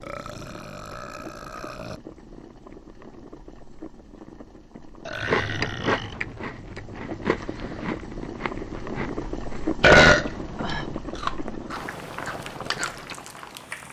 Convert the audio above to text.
(no speech)